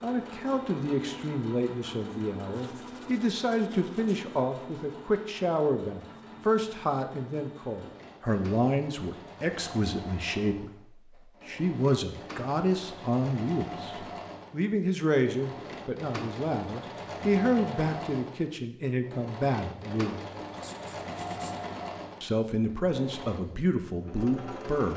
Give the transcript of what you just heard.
On account of the extreme lateness of the hour, he decided to finish off with a quick shower bath, first hot and then cold. Her lines were exquisitely shapely. She was a goddess on wheels. Leaving his razor, but not his lather, he hurried back to the kitchen and had come back with himself in the presence of a beautiful blue bird.